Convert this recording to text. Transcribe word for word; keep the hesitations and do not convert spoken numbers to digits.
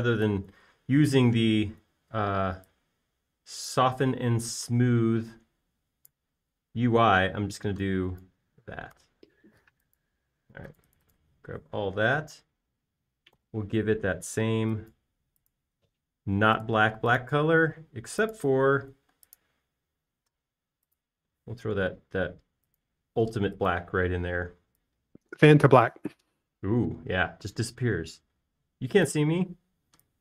rather than using the uh, soften and smooth U I, I'm just going to do that. All right, grab all that. We'll give it that same not black, black color, except for, we'll throw that, that ultimate black right in there. Fanta black. Ooh, yeah, just disappears. You can't see me.